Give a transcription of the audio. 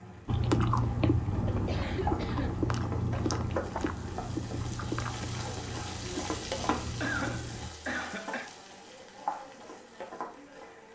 (no speech)